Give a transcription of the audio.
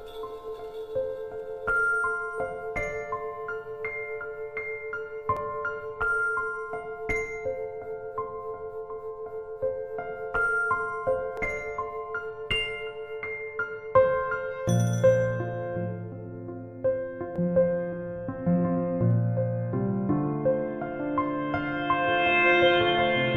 (no speech)